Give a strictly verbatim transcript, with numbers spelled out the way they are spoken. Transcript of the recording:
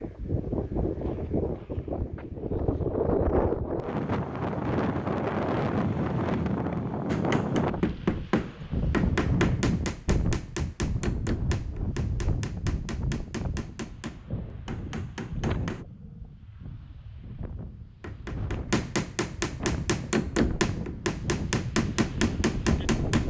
(no speech)